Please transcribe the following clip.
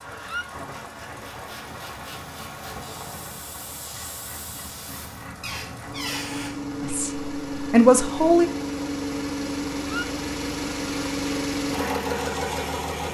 And was wholly